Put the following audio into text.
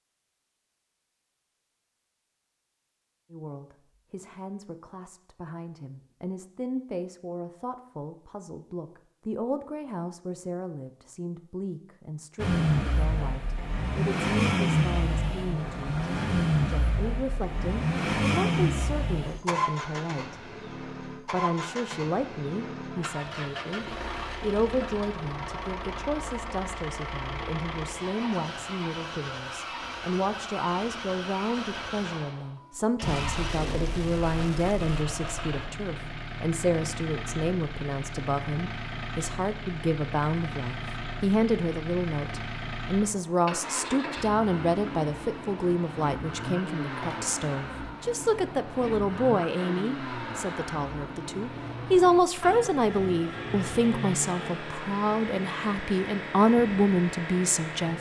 He whirled. His hands were clasped behind him, and his thin face wore a thoughtful, puzzled look. The old grey house where Sarah lived seemed bleak and stricken in the pale light, with its needless lines clinging to it. Gently reflecting, he had been certain that he had been polite. "But I'm sure she liked me," he said gravely. It overjoyed him to give the choicest dusters he found into her slim, waxen little fingers, and watched her eyes grow round with pleasure in them. Sometimes he felt that if he were lying dead under 6 feet of turf, and Sarah Stuart's name were pronounced above him, his heart would give a bound of life. He handed her the little note, and Mrs. Ross stooped down and read it by the fitful gleam of light which came from the crept stove. "Just look at that poor little boy, Amy," said the taller of the two. "He's almost frozen, I believe." "I think myself a proud and happy and honored woman to be so, Jeff,"